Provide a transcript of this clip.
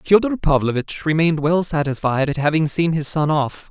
Fyodor Pavlovich remained well satisfied at having seen his son off.